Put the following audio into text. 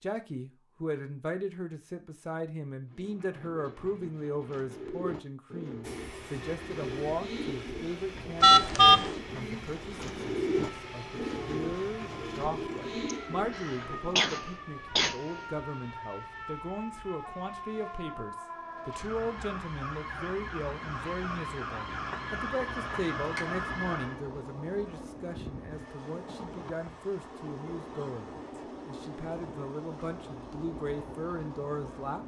Jackie, who had invited her to sit beside him and beamed at her approvingly over his porridge and cream, suggested a walk to his favorite candy store and the purchase of some sticks of pure chocolate. Marjorie proposed a picnic at the old government house. They're going through a quantity of papers. The two old gentlemen looked very ill and very miserable. At the breakfast table the next morning there was a merry discussion as to what should be done first to amuse Dora. As she patted the little bunch of blue-gray fur in Dora's lap,